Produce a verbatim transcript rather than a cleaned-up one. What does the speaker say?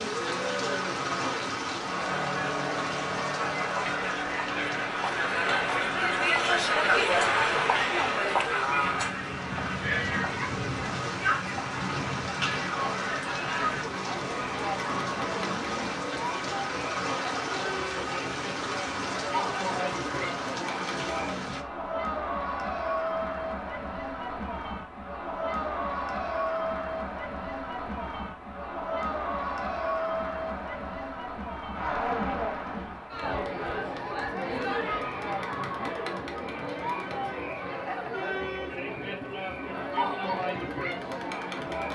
(no speech)